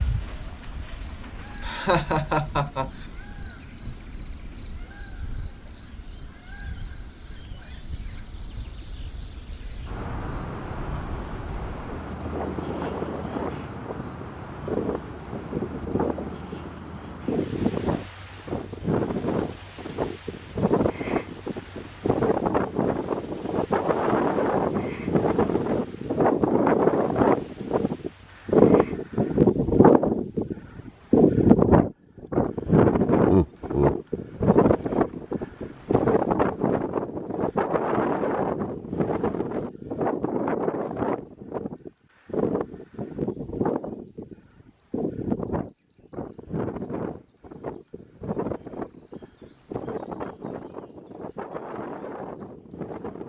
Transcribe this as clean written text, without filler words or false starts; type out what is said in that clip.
(no speech)